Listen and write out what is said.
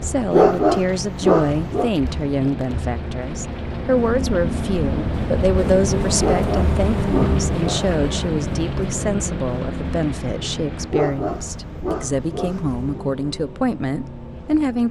Sally, with tears of joy, thanked her young benefactress. Her words were few, but they were those of respect and thankfulness, and showed she was deeply sensible of the benefit she experienced. Zebby came home according to appointment, and having